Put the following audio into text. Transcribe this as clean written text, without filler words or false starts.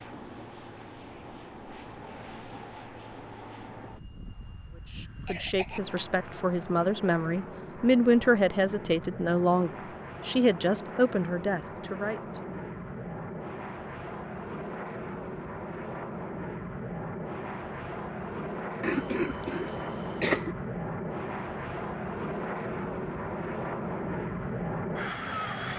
which could shake his respect for his mother's memory, Midwinter had hesitated no longer. She had just opened her desk to write to Mrs.